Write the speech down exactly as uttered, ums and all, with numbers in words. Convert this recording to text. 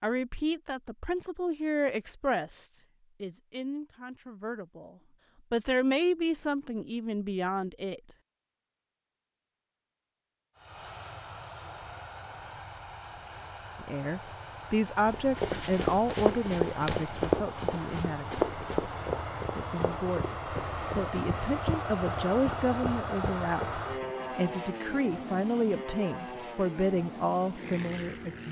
I repeat that the principle here expressed is incontrovertible, but there may be something even beyond it. Air. These objects and all ordinary objects were felt to be inadequate. But the attention of a jealous government was aroused, and a decree finally obtained forbidding all similar accumulations.